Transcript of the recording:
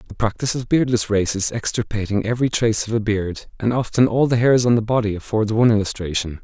The practice of beardless races extirpating every trace of a beard, and often all the hairs on the body, affords one illustration.